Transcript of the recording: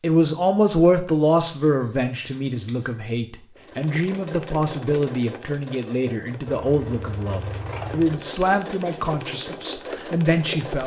It was almost worth the loss of her revenge to meet his look of hate, and dream of the possibility of turning it later into the old look of love. The words swam through my consciousness, and then she fell.